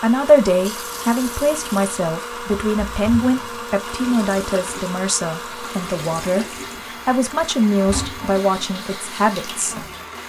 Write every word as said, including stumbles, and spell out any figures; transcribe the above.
Another day, having placed myself between a penguin, Eptinoditis demersa, and the water, I was much amused by watching its habits.